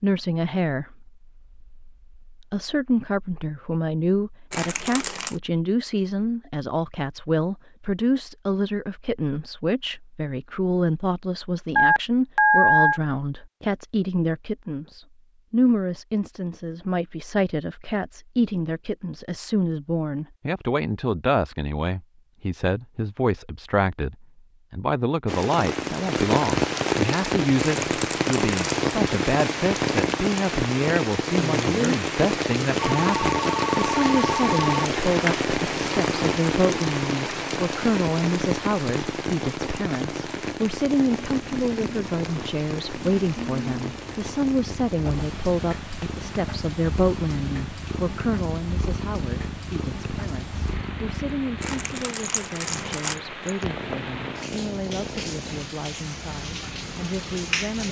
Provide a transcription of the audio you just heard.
nursing a hare. A certain carpenter whom I knew had a cat which in due season, as all cats will, produced a litter of kittens, which, very cruel and thoughtless was the action, were all drowned. Cats eating their kittens. Numerous instances might be cited of cats eating their kittens as soon as born. "You have to wait until dusk, anyway," he said, his voice abstracted. "And by the look of the light, that won't be long. You have to use it. You'll be in such a bad fix that being up in the air will seem like the very best thing that can happen." The sun was setting when they pulled up at the steps of their boat landing, where Colonel and Mrs. Howard, Edith's parents, were sitting in comfortable wicker garden chairs waiting for them. The sun was setting when they pulled up at the steps of their boat landing, where Colonel and Mrs. Howard, Edith's parents, were sitting in comfortable wicker garden chairs waiting for them. You know they love to be at the obliging side, and if we examine